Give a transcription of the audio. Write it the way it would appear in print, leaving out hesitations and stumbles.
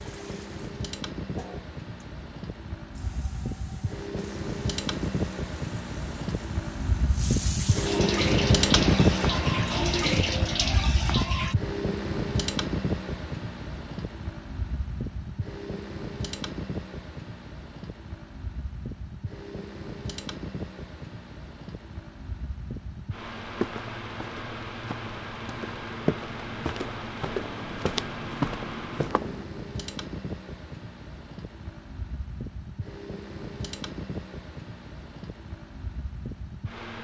(no speech)